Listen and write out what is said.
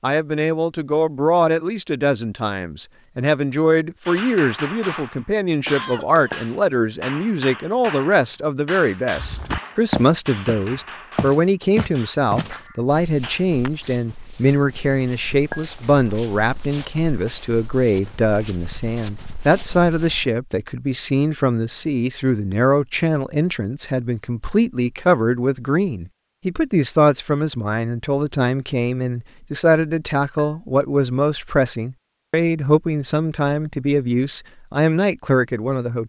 I have been able to go abroad at least a dozen times, and have enjoyed for years the beautiful companionship of art and letters and music and all the rest of the very best." Chris must have dozed, for when he came to himself, the light had changed, and men were carrying a shapeless bundle wrapped in canvas to a grave dug in the sand. That side of the ship that could be seen from the sea through the narrow channel entrance had been completely covered with green. He put these thoughts from his mind until the time came and decided to tackle what was most pressing. Hoping sometime to be of use, I am night clerk at one of the hotels.